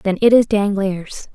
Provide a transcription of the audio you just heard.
then it is dang layers.